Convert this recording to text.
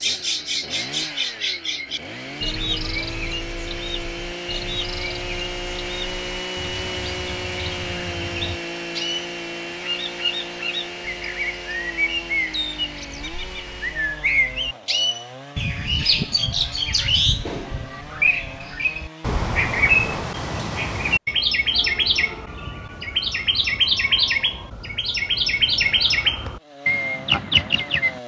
(no speech)